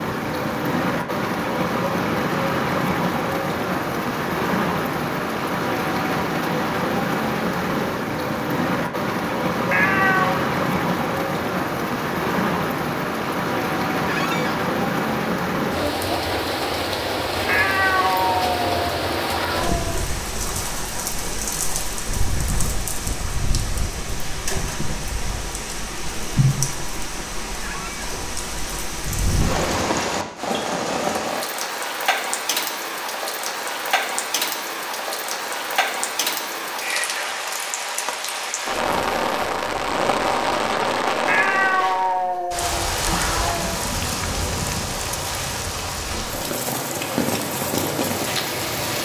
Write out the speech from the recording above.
(no speech)